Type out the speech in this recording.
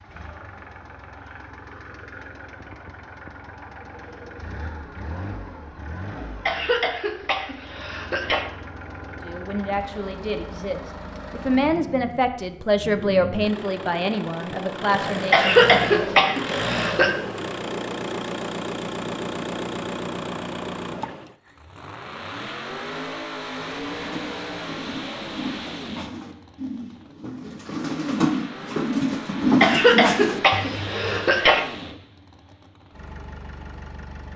When it actually did exist. If a man has been affected, pleasurably or painfully, by anyone of a class or nation.